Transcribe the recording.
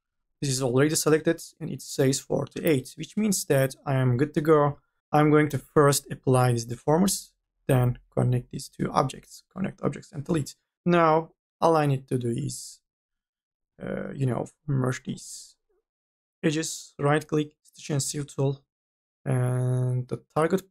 This is already selected and it says 48, which means that I am good to go. I'm going to first apply these deformers, then connect these two objects, connect objects and delete. Now, all I need to do is, merge these edges, right click, Stitch and Sieve tool, and the target